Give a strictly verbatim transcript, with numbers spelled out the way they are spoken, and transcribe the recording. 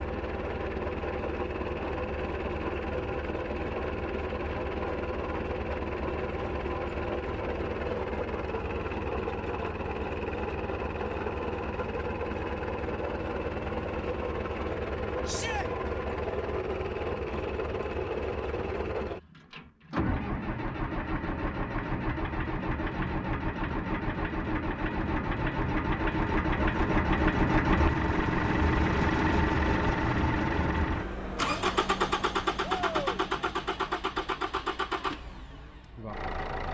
Chyba.